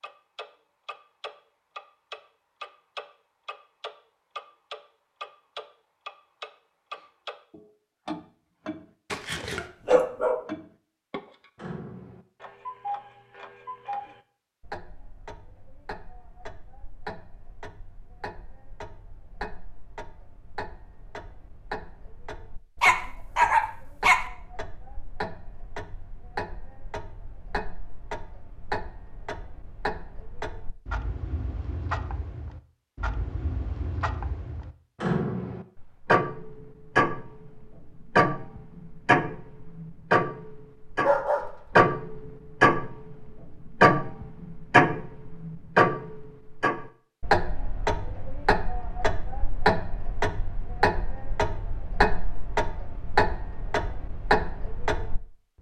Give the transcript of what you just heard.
(no speech)